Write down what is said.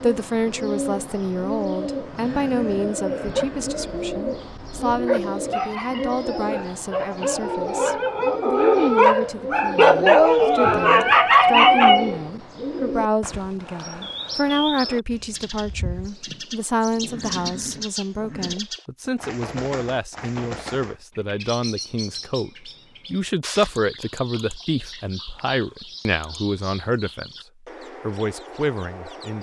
Though the furniture was less than a year old, and by no means of the cheapest description, slovenly housekeeping had dulled the brightness of every surface. The woman neighbor to the piano stood there, striking the window, her brows drawn together. For an hour after Peachy's departure, the silence of the house was unbroken. But since it was more or less in your service that I donned the king's coat, you should suffer it to cover the thief and pirate. Now, who is on her defense? Her voice quivering in